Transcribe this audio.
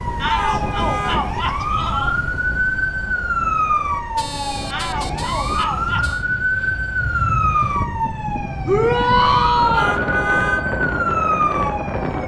(no speech)